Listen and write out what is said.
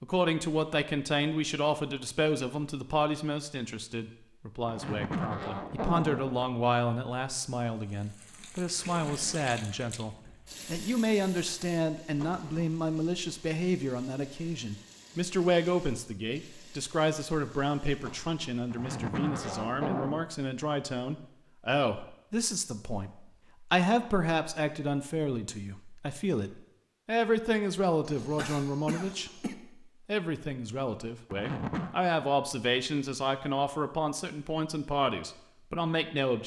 According to what they contained, we should offer to dispose of them to the parties most interested, replies Wegg promptly. He pondered a long while and at last smiled again, but his smile was sad and gentle. That you may understand and not blame my malicious behavior on that occasion. Mr. Wegg opens the gate, descries a sort of brown paper truncheon under Mr. Venus's arm, and remarks in a dry tone, "Oh, this is the point. I have perhaps acted unfairly to you. I feel it. Everything is relative, Rodion Romanovich. Everything is relative, Wegg. I have observations as I can offer upon certain points and parties, but I'll make no objection